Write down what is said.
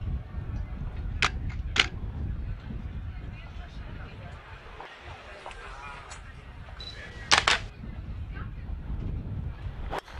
(no speech)